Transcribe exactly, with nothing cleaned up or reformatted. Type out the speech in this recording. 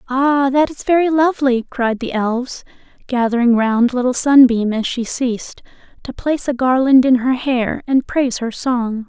"Ah, that is very lovely," cried the elves, gathering round little Sunbeam as she ceased, to place a garland in her hair and praise her song.